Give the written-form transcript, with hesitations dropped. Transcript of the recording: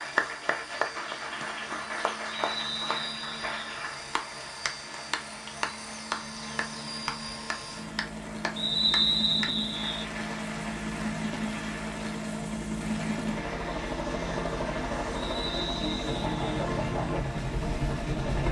(no speech)